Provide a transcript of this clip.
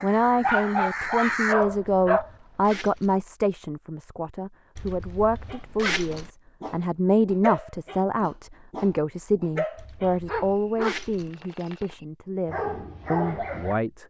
When I came here 20 years ago I got my station from a squatter who had worked it for years, and had made enough to sell out and go to Sydney, where it had always been his ambition to live. White